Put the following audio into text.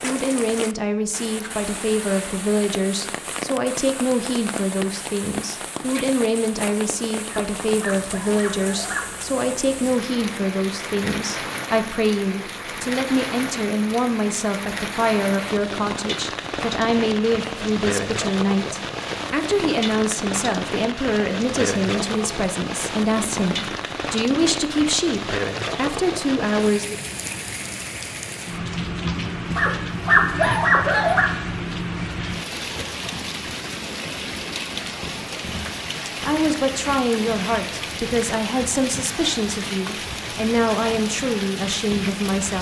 Food and raiment I receive by the favor of the villagers, so I take no heed for those things. Food and raiment I receive by the favor of the villagers, so I take no heed for those things. I pray you to let me enter and warm myself at the fire of your cottage, that I may live through this bitter night." After he announced himself, the emperor admitted him into his presence and asked him, "Do you wish to keep sheep?" After 2 hours, "I was but trying your heart, because I had some suspicions of you, and now I am truly ashamed of myself."